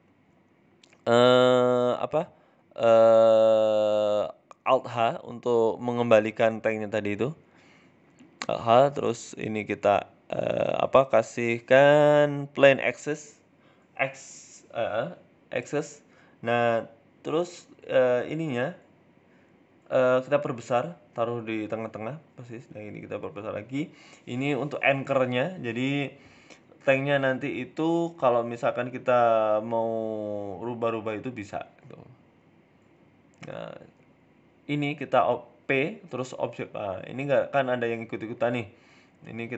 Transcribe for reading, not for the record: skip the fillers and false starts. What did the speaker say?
Apa, Alt-H untuk mengembalikan tanknya tadi itu. Alt-H, terus ini kita, kasihkan plain access, access. Nah, terus, ininya, kita perbesar, taruh di tengah-tengah, persis. Nah, ini kita perbesar lagi. Ini untuk anchor-nya, jadi tanknya nanti itu kalau misalkan kita mau rubah-rubah itu bisa gitu. Nah, ini kita P terus objek. Ini enggak kan ada yang ikut-ikutan nih. Ini kita